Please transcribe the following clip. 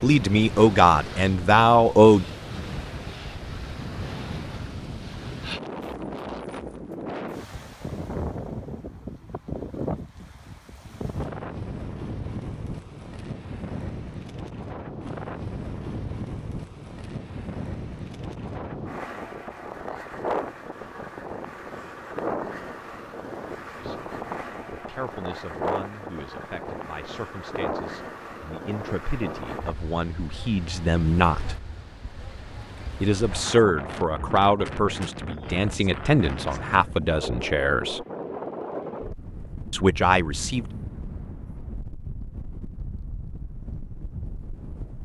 Lead me, O God, and thou, O carefulness of one who is affected by circumstances, and the intrepidity of one who heeds them not. It is absurd for a crowd of persons to be dancing attendance on half a dozen chairs, which I received